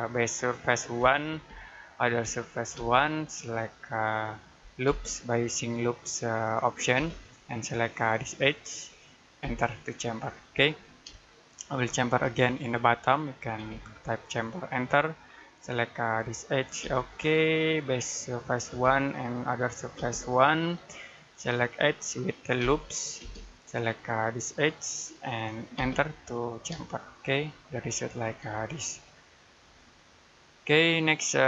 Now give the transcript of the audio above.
base surface 1, other surface 1, select loops by using loops option, and select this edge, enter to chamber. Okay, I will chamber again in the bottom. You can type chamber, enter, select this edge. Okay, base surface 1 and other surface 1, select edge with the loops, select this edge and enter to chamber. Okay, the result like this. Okay, next